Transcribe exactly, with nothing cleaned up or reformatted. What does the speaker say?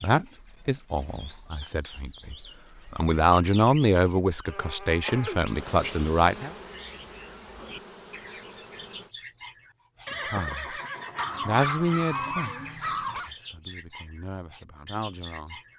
"That is all," I said faintly, and with Algernon, the over-whiskered crustacean, firmly clutched in the right hand, and as we neared the front, I suddenly became nervous about Algernon.